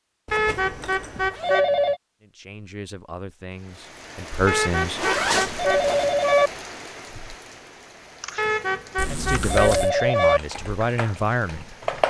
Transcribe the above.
And changes of other things and persons. Hence to develop and train mind is to provide an environment